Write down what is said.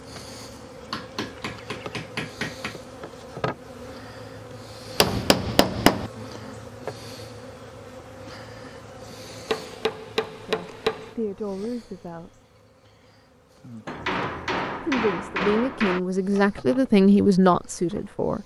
Theodore Roosevelt. Convinced that being a king was exactly the thing he was not suited for,